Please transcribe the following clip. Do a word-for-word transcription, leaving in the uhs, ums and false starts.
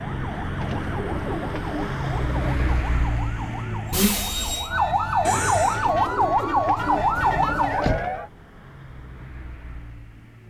(no speech)